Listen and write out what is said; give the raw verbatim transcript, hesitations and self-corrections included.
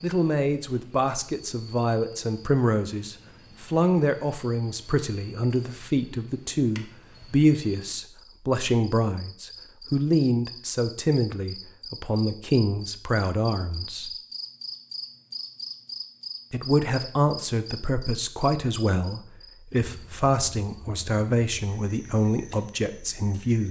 Little maids with baskets of violets and primroses flung their offerings prettily under the feet of the two beauteous, blushing brides, who leaned so timidly upon the king's proud arms. It would have answered the purpose quite as well if fasting or starvation were the only objects in view.